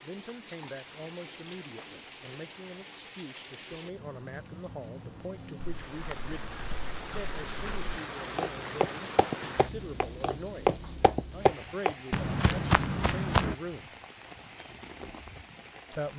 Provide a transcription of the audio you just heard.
Linton came back almost immediately, and making an excuse to show me on a map in the hall the point to which we had ridden, said as soon as we were alone with him with considerable annoyance, "I am afraid we have a passage to change your room."